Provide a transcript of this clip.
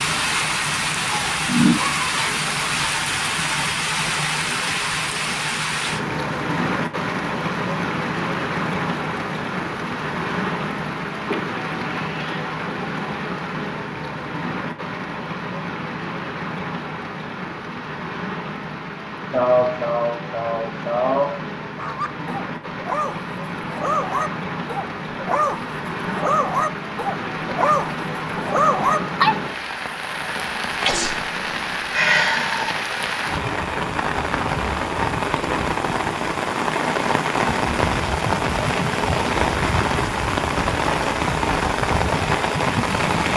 Ciao.